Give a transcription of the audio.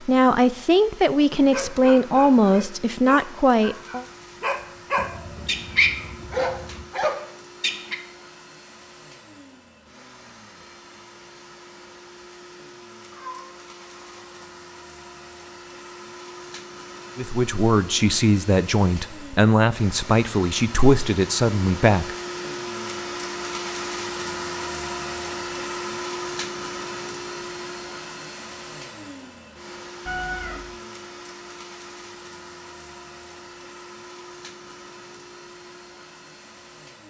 Now I think that we can explain almost, if not quite, with which word she seized that joint, and laughing spitefully she twisted it suddenly back.